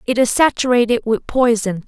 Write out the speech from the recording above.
It is saturated with poison.